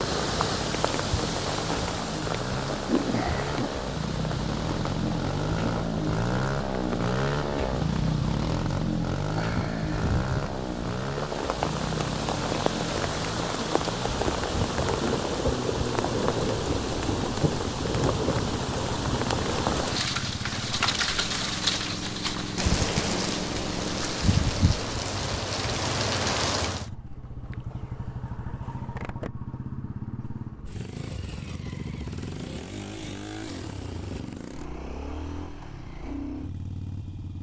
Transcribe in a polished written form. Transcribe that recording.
(no speech)